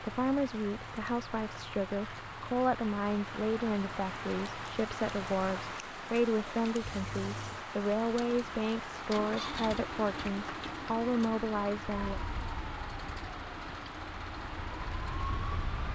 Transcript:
the farmer's wheat, the housewife's sugar, coal at the mines, labor in the factories, ships at the wharves, trade with friendly countries, the railways, banks, stores, private fortunes, all were mobilized and worked.